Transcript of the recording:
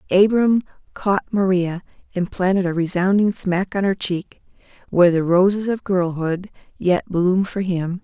Abram caught Maria and planted a resounding smack on her cheek, where the roses of girlhood yet bloom for him,